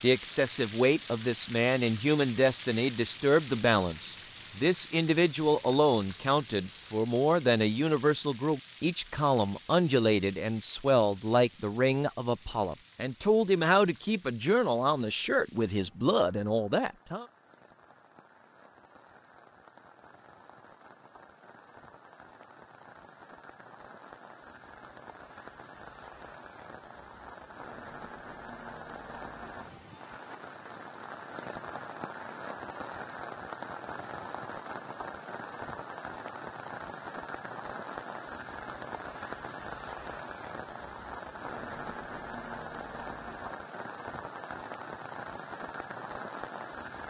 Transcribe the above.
The excessive weight of this man in human destiny disturbed the balance. This individual alone counted for more than a universal group. Each column undulated and swelled like the ring of a polyp. And told him how to keep a journal on the shirt with his blood and all that.